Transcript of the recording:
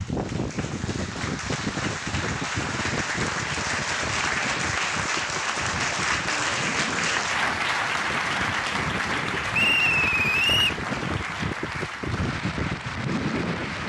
(no speech)